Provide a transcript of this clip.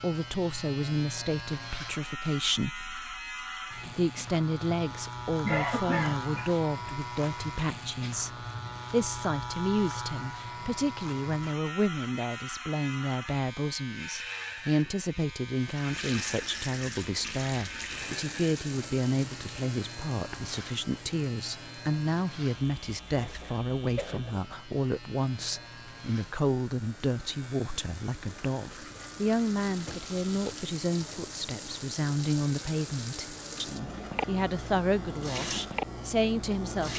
or the torso was in a state of putrefaction. The extended legs, although firmer, were daubed with dirty patches. This sight amused him, particularly when there were women there displaying their bare bosoms. He anticipated encountering such terrible despair that he feared he would be unable to play his part with sufficient tears. And now he had met his death far away from her, all at once, in the cold and dirty water, like a dog. The young man could hear naught but his own footsteps resounding on the pavement. He had a thorough good wash, saying to himself